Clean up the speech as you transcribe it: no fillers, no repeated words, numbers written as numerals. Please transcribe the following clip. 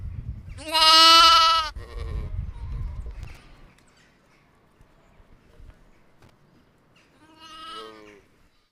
(no speech)